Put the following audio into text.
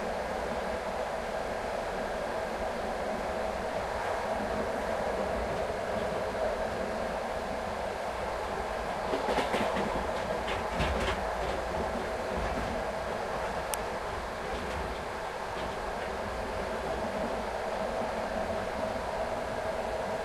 (no speech)